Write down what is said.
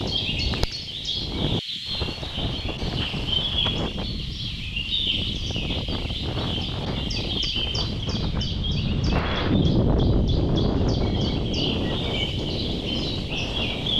(no speech)